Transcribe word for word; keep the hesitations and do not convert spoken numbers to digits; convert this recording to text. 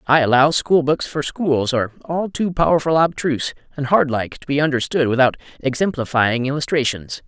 I allow schoolbooks for schools are all too powerful, obtruse, and hard-like to be understood without exemplifying illustrations.